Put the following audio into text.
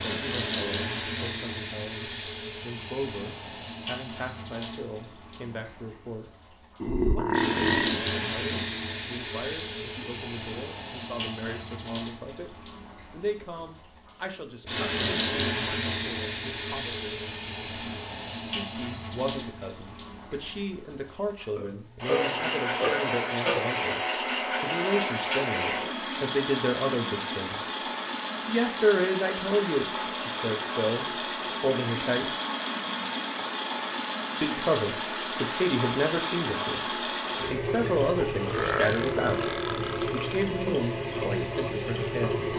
2025 in Clover, having pacified Phil, came back to report. Excited, he inquired as he opened the door and saw the merry circle on the carpet. When they come, I shall just cut you in two with my buffalo with Papa taken. Cece wasn't a cousin, but she and the Carr children were in the habit of calling their aunts and uncles, his relations generally, as they did their other big things. Yes, sir is, I told you, declared Phil, holding her tight. She was puzzled, for Katy had never seen before, and several other things were scattered about, which gave the room quite a different tale.